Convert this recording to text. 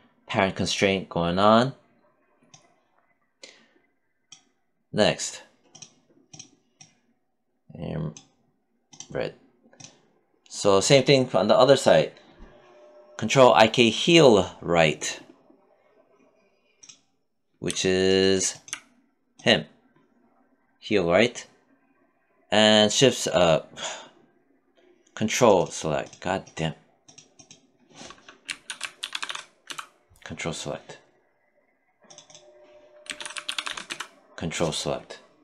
parent constraint going on. Next, and red. So same thing on the other side. Control IK heal right, which is him. Heal right, and shifts control select. God damn. Control select. Control select.